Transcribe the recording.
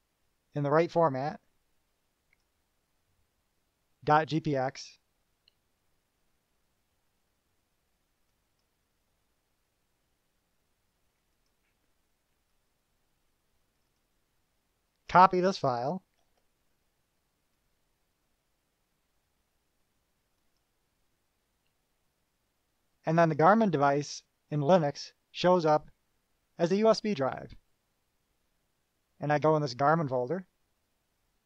in the right format, .gpx, copy this file, and then the Garmin device in Linux shows up as a USB drive. And I go in this Garmin folder,